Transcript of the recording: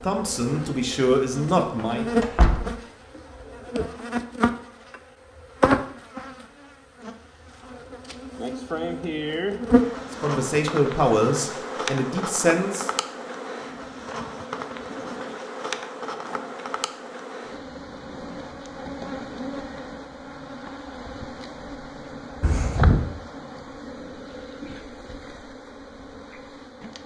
Thompson, to be sure, is not mine. Next frame here. It's conversational powers in a deep sense.